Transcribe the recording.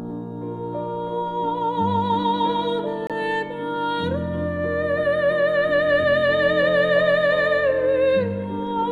(no speech)